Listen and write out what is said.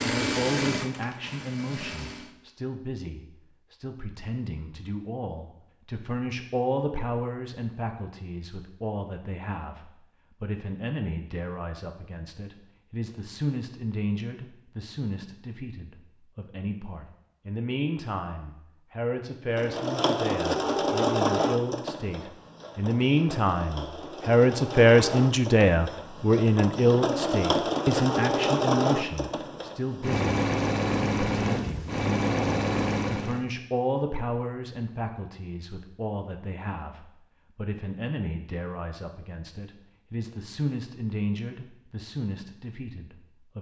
They're always in action and motion, still busy, still pretending to do all, to furnish all the powers and faculties with all that they have. But if an enemy dare rise up against it, it is the soonest endangered, the soonest defeated, of any part. In the meantime, Herod's affairs in Judea were in an ill state. Is in action and motion, still busy, to furnish all the powers and faculties with all that they have. But if an enemy dare rise up against it, it is the soonest endangered, the soonest defeated,